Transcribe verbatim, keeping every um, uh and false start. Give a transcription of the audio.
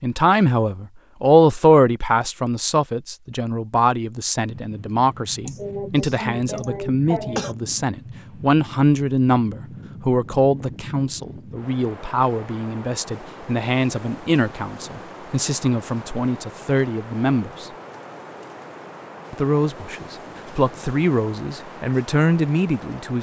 In time, however, all authority passed from the Soviets, the general body of the Senate and the democracy, into the hands of a committee of the Senate, one hundred in number, who were called the Council, the real power being invested in the hands of an inner council, consisting of from twenty to thirty of the members. The rose bushes, plucked three roses, and returned immediately to his